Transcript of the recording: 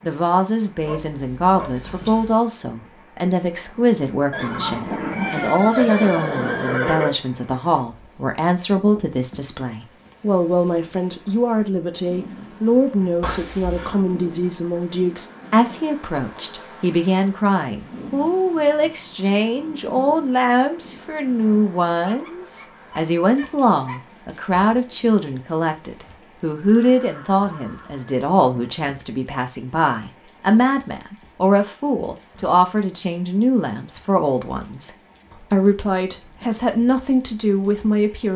The vases, basins, and goblets were gold also, and of exquisite workmanship, and all the other ornaments and embellishments of the hall were answerable to this display. Well, well, my friend, you are at liberty. Lord knows it's not a common disease among dukes. As he approached, he began crying, "Who will exchange old lamps for new ones?" As he went along, a crowd of children collected, who hooted and thought him, as did all who chanced to be passing by, a madman or a fool to offer to change new lamps for old ones. I replied, "Has had nothing to do with my appearance.